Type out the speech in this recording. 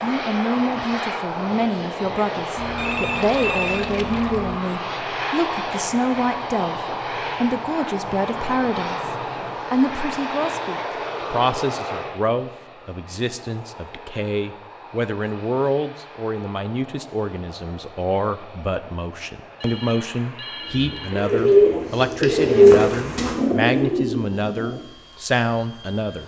I am no more beautiful than many of your brothers, yet they all obeyed me willingly. Look at the snow-white dove, and the gorgeous bird of paradise, and the pretty grosbeak. Processes of growth, of existence, of decay, whether in worlds or in the minutest organisms, are but motion. Kind of motion, heat another, electricity another, magnetism another, sound another.